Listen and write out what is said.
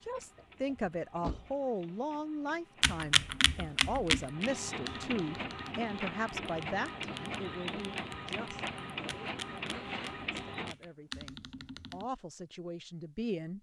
Just think of it, a whole long lifetime, and always a mister, too. And perhaps by that time, it will be just to have everything. Awful situation to be in.